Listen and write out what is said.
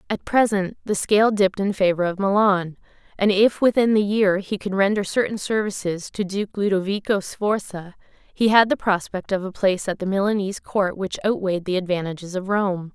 At present, the scale dipped in favor of Milan, and if within the year he could render certain services to Duke Ludovico Sforza, he had the prospect of a place at the Milanese court which outweighed the advantages of Rome.